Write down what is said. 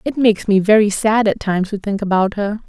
It makes me very sad at times to think about her.